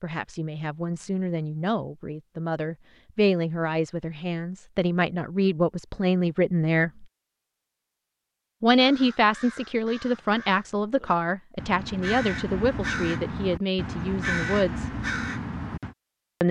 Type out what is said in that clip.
Perhaps you may have one sooner than you know, breathed the mother, veiling her eyes with her hands, that he might not read what was plainly written there. One end he fastened securely to the front axle of the car, attaching the other to the whiffle tree that he had made to use in the woods.